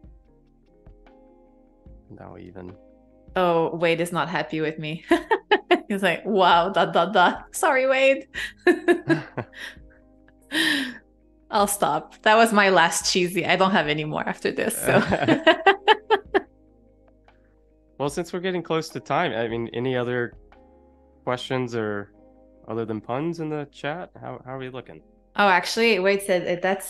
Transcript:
Now even. Oh, Wade is not happy with me. He's like, wow, ... Sorry, Wade. I'll stop. That was my last cheesy. I don't have any more after this. So. Well, since we're getting close to time, I mean, any other questions or other than puns in the chat? How are we looking? Oh, actually, Wade said that's